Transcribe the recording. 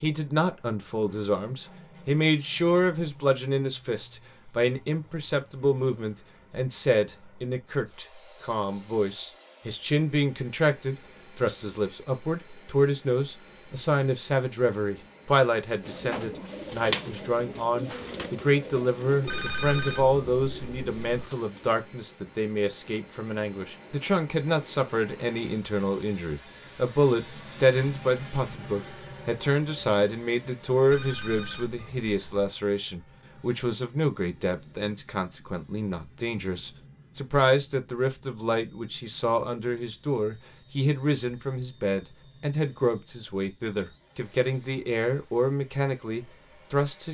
He did not unfold his arms. He made sure of his bludgeon in his fist by an imperceptible movement, and said, in a curt, calm voice, his chin being contracted, thrust his lips upward toward his nose, a sign of savage reverie. Twilight had descended. Night was drawing on. The great deliverer, the friend of all those who need a mantle of darkness that they may escape from an anguish. The trunk had not suffered any internal injury. A bullet, deadened by the pocketbook, had turned aside and made the tour of his ribs with a hideous laceration, which was of no great depth and consequently not dangerous. Surprised at the rift of light which he saw under his door, he had risen from his bed and had groped his way thither. Of getting the air, or mechanically thrust his